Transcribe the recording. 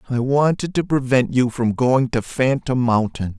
I wanted to prevent you from going to Phantom Mountain.